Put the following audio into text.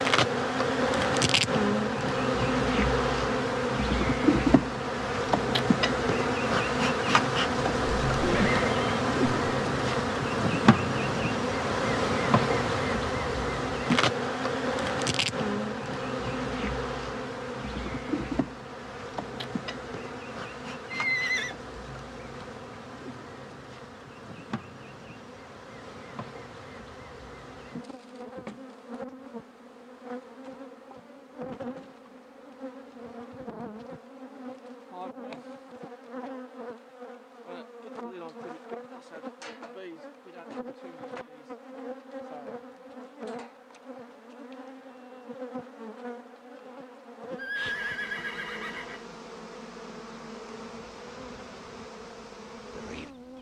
(no speech)